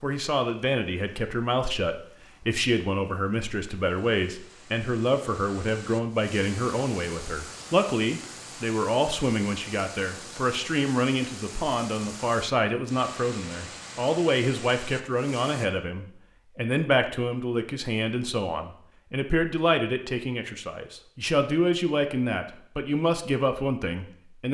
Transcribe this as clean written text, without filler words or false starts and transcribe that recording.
for he saw that vanity had kept her mouth shut, if she had won over her mistress to better ways, and her love for her would have grown by getting her own way with her. Luckily, they were all swimming when she got there, for a stream running into the pond on the far side, it was not frozen there. All the way his wife kept running on ahead of him, and then back to him to lick his hand and so on, and appeared delighted at taking exercise. You shall do as you like in that, but you must give up one thing,